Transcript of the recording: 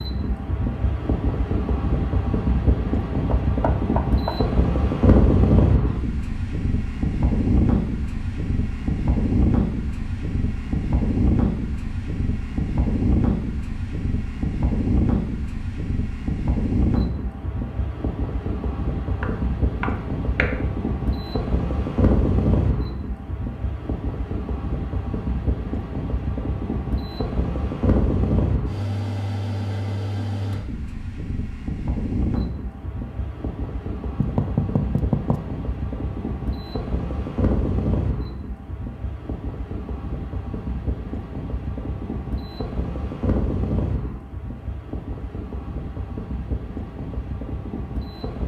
(no speech)